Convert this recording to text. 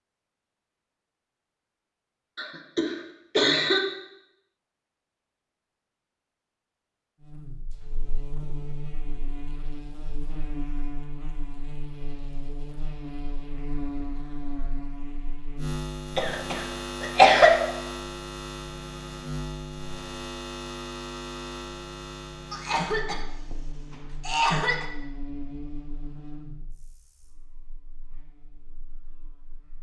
(no speech)